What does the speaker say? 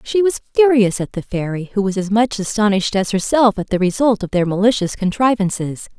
She was furious at the fairy, who was as much astonished as herself at the result of their malicious contrivances.